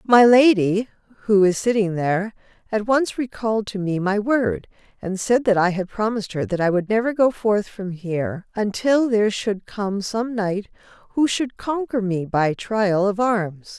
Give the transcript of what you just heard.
My lady, who is sitting there, at once recalled to me my word, and said that I had promised her that I would never go forth from here until there should come some knight who should conquer me by trial of arms.